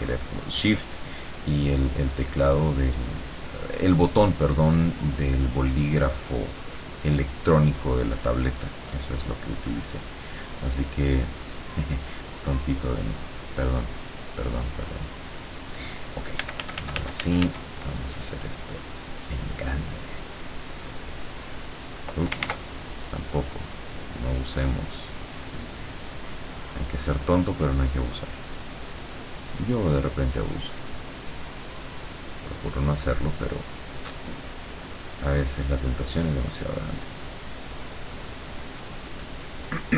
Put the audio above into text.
Shift y el teclado el botón, perdón, del bolígrafo electrónico de la tableta. Eso es lo que utilicé. Así que tontito de mí. Perdón. Ok, ahora sí, vamos a hacer esto en grande. Ups, tampoco, no usemos. Hay que ser tonto, pero no hay que abusar. Yo de repente abuso. Procuro no hacerlo, pero a veces la tentación es demasiado grande.